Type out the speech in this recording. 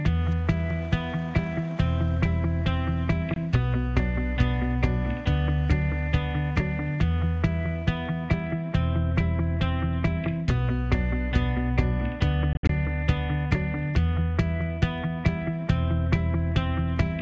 (no speech)